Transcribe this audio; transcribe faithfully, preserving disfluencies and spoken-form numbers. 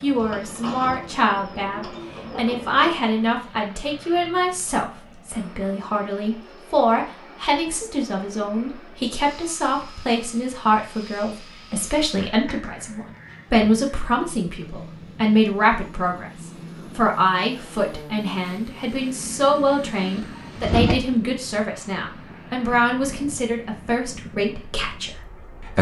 You are a smart child, Bab, and if I had enough, I'd take you in myself, said Billy heartily, for, having sisters of his own, he kept a soft place in his heart for girls, especially enterprising ones. Ben was a promising pupil, and made rapid progress, for eye, foot, and hand had been so well trained that they did him good service now, and Brown was considered a first-rate catcher.